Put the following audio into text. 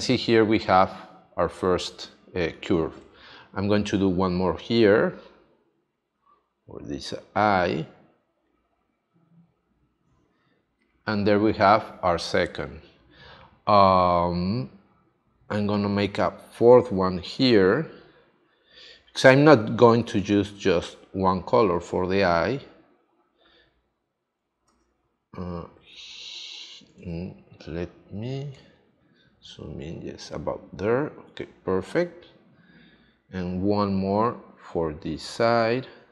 See here we have our first curve. I'm going to do one more here for this eye, and there we have our second. I'm going to make a fourth one here, because I'm not going to use just one color for the eye. Let me zoom in, yes, about there. Okay, perfect. And one more for this side.